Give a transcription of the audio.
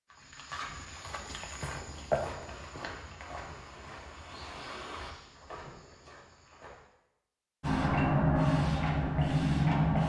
(no speech)